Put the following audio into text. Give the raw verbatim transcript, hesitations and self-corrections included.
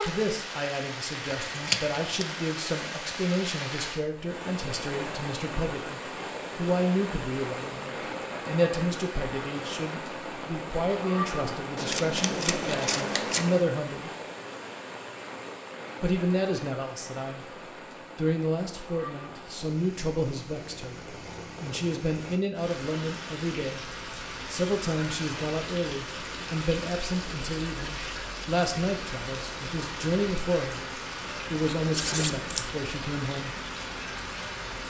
To this I added the suggestion that I should give some explanation of his character and history to Mister Peggotty, who I knew could read or write, and that to Mister Peggotty should be quietly entrusted the discretion of advancing another hundred. "But even that is not all," said I. "During the last fortnight some new trouble has vexed her, and she has been in and out of London every day. Several times she has got out early, and been absent until evening. Last night, Traddles, with this journey before her, it was almost midnight before she came home."